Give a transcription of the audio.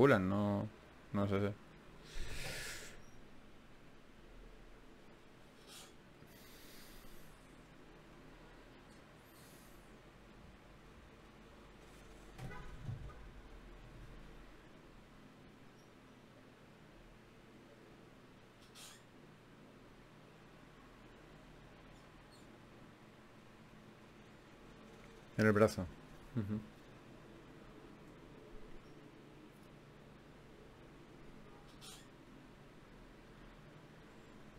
No sé. En el brazo.